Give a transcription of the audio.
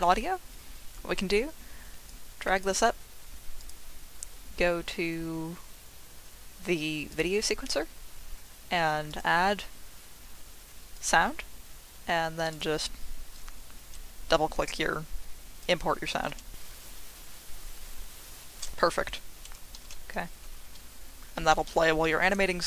audio, what we can do, drag this up, go to the video sequencer, and add sound, and then just double click your import your sound. Perfect. Okay. And that'll play while you're animating